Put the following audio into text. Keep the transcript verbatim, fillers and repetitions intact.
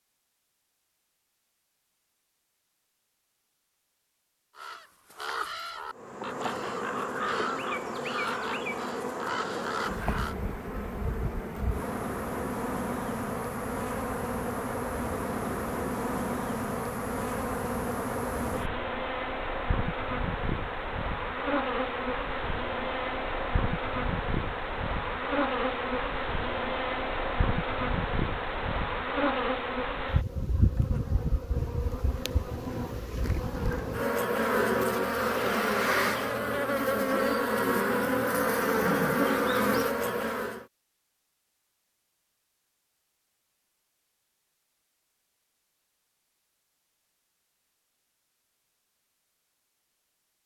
(no speech)